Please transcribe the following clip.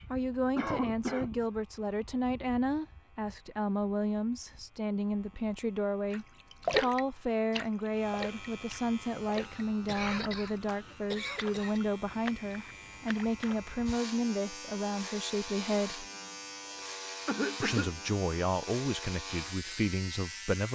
"Are you going to answer Gilbert's letter tonight, Anna?" asked Alma Williams, standing in the pantry doorway, tall, fair, and gray-eyed, with the sunset light coming down over the dark firs through the window behind her and making a primrose nimbus around her shapely head. Emotions of joy are always connected with feelings of benevolence.